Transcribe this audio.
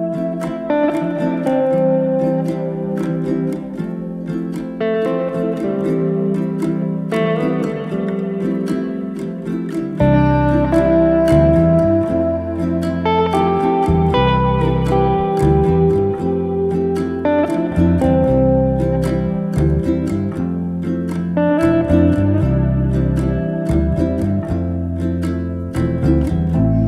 (no speech)